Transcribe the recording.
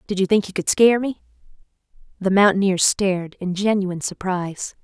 Did you think you could scare me?" The mountaineer stared in genuine surprise.